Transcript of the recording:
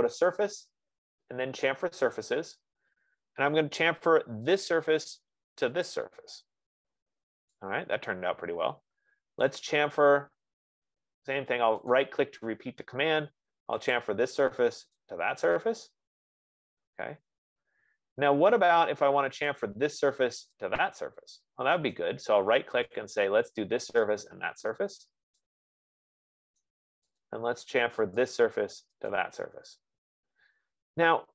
to surface and then chamfer surfaces. And I'm going to chamfer this surface to this surface. All right, that turned out pretty well. Let's chamfer, same thing. I'll right click to repeat the command. I'll chamfer this surface to that surface. Okay. Now, what about if I want to chamfer this surface to that surface? Well, that would be good. So I'll right click and say, let's do this surface and that surface. And let's chamfer this surface to that surface. Now,